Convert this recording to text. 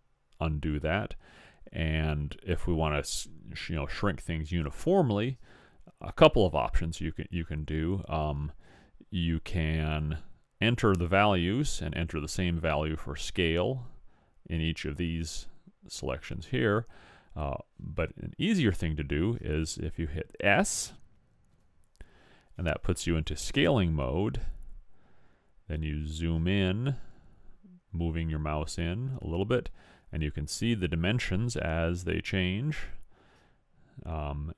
undo that. And if we want to, shrink things uniformly, a couple of options you can do. You can enter the values and enter the same value for scale in each of these selections here. But an easier thing to do is if you hit S, and that puts you into scaling mode, then you zoom in, moving your mouse in a little bit, and you can see the dimensions as they change.